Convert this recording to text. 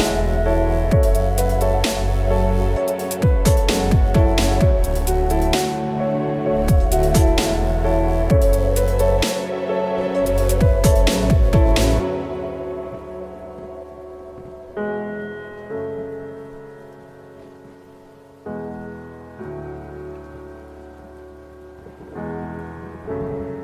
(no speech)